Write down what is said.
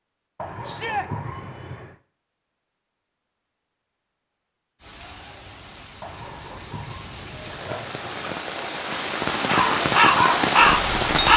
Shit!